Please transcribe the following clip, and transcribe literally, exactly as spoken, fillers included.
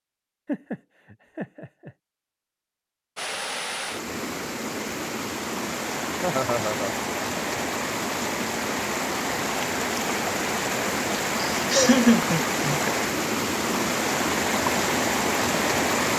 (no speech)